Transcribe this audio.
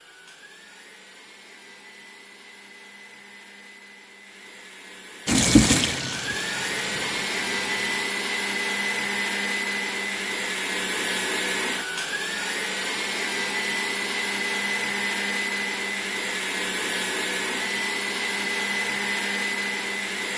(no speech)